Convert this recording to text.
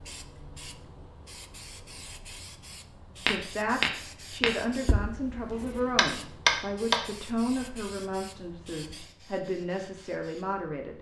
In fact, she had undergone some troubles of her own, by which the tone of her remonstrances had been necessarily moderated.